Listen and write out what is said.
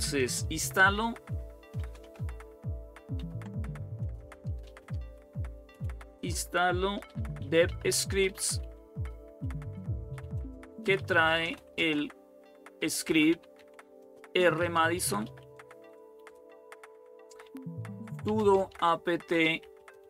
Entonces instalo dev scripts que trae el script rmadison sudo apt